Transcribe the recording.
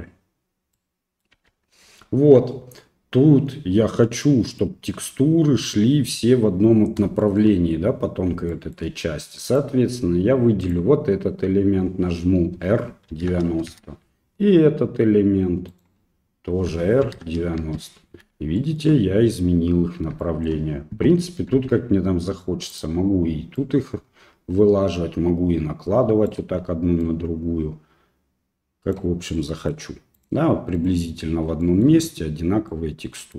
Вот. Тут я хочу, чтобы текстуры шли все в одном направлении, да, по тонкой вот этой части. Соответственно, я выделю вот этот элемент, нажму R90. И этот элемент тоже R90. И видите, я изменил их направление. В принципе, тут как мне там захочется. Могу и тут их вылаживать, могу и накладывать вот так одну на другую. Как, в общем, захочу. Да, вот приблизительно в одном месте одинаковые текстуры.